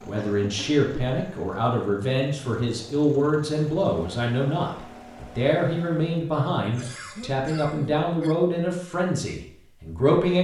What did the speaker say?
whether in sheer panic or out of revenge for his ill words and blows, I know not. There he remained behind, tapping up and down the road in a frenzy, and groping